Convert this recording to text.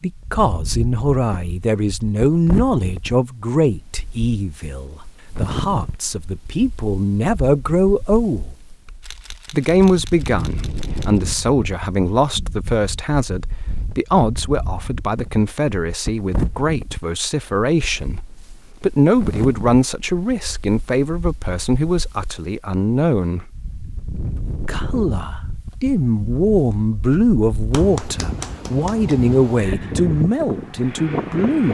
Because in Horai there is no knowledge of great evil, the hearts of the people never grow old. The game was begun, and the soldier having lost the first hazard, the odds were offered by the Confederacy with great vociferation. But nobody would run such a risk in favour of a person who was utterly unknown. Colour, dim warm blue of water, widening away to melt into blue.